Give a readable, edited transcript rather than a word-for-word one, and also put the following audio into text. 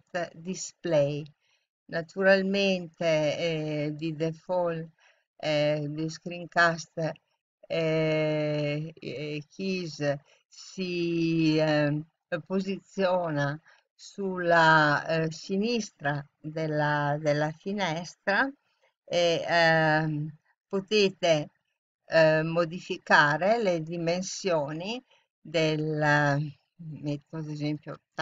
display. Naturalmente di default di screencast keys si posiziona sulla sinistra della finestra e potete modificare le dimensioni metto ad esempio